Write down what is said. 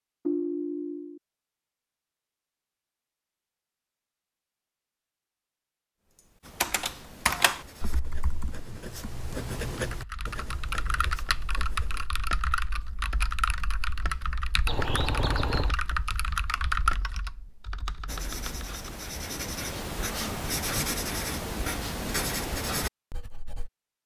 (no speech)